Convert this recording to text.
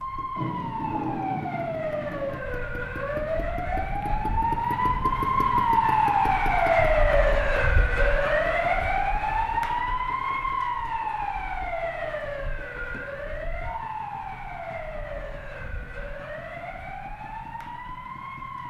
(no speech)